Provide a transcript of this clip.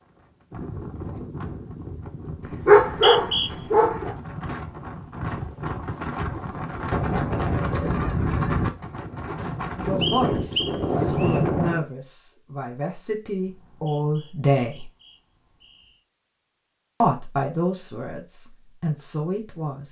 Your voice is full of nervous vivacity all day." Caught by those words, and so it was.